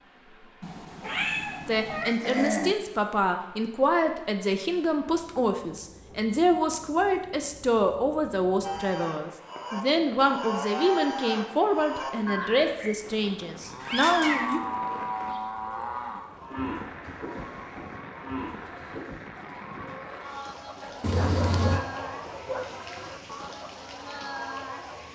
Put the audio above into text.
And Ernestine's papa inquired at the Hingham post office, and there was quite a stir over the lost travellers. Then one of the women came forward and addressed the strangers.